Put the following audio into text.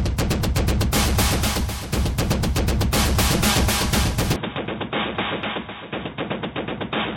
(no speech)